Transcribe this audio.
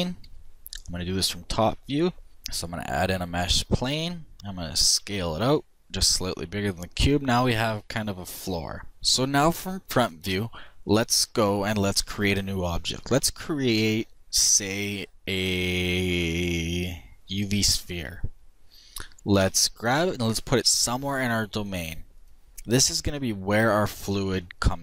I'm going to do this from top view. So I'm going to add in a mesh plane. I'm going to scale it out just slightly bigger than the cube. Now we have kind of a floor. So now from front view, let's go and let's create a new object. Let's create, say, a UV sphere. Let's grab it and let's put it somewhere in our domain. This is going to be where our fluid comes